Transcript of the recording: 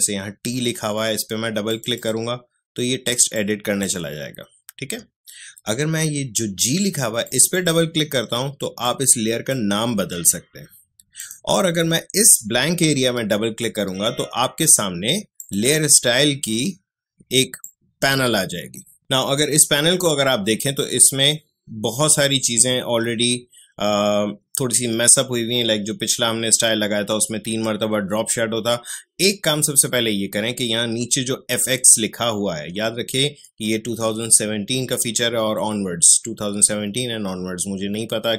जैसे यहाँ टी लिखा हुआ है, इस पर मैं डबल क्लिक करूंगा तो ये टेक्स्ट एडिट करने चला जाएगा। ठीक है, अगर मैं ये जो जी लिखा हुआ है इस पर डबल क्लिक करता हूं तो आप इस लेयर का नाम बदल सकते हैं। और अगर मैं इस ब्लैंक एरिया में डबल क्लिक करूंगा तो आपके सामने लेयर स्टाइल की एक पैनल आ जाएगी। नाउ अगर इस पैनल को अगर आप देखें तो इसमें बहुत सारी चीजें ऑलरेडी थोड़ी सी मैसअप हुई हुई हैं। लाइक जो पिछला हमने स्टाइल लगाया था उसमें 3 मरतबा ड्रॉप शैडो था। एक काम सबसे पहले ये करें कि यहाँ नीचे जो FX लिखा हुआ है, याद रखिए कि ये 2017 का फीचर है और ऑनवर्ड्स 2017 एंड ऑनवर्ड्स, मुझे नहीं पता